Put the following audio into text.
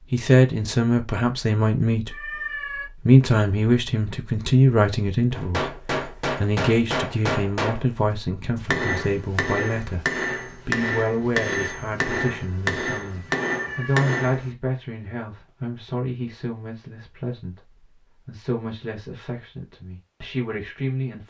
He said in summer perhaps they might meet. Meantime, he wished him to continue writing at intervals, and engaged to give him what advice and comfort he was able by letter, being well aware of his hard position in his family. And though I'm glad he's better in health, I'm sorry he's so much less pleasant, and so much less affectionate to me. She were extremely and